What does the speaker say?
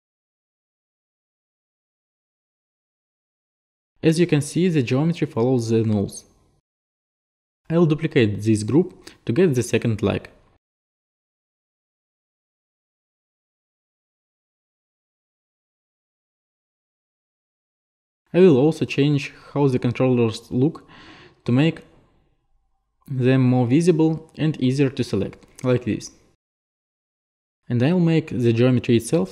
As you can see, the geometry follows the nulls. I'll duplicate this group to get the second leg. I will also change how the controllers look to make them more visible and easier to select, like this. And I'll make the geometry itself